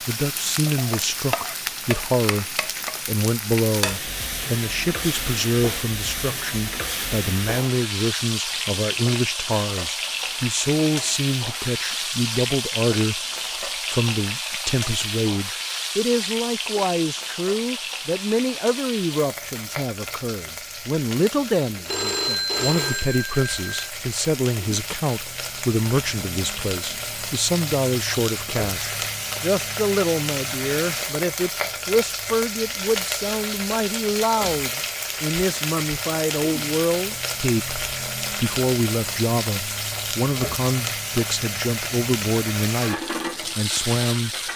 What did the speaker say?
The Dutch seaman was struck with horror and went below, and the ship was preserved from destruction by the manly exertions of our English tars, whose souls seemed to catch redoubled ardor from the tempest's rage. It is likewise true that many other eruptions have occurred, when little damage was done. One of the petty princes, in settling his account with a merchant of this place, was some dollars short of cash. Just a little, my dear, but if it whispered, it would sound mighty loud in this mummified old world. Cape, before we left Java, one of the convicts had jumped overboard in the night and swam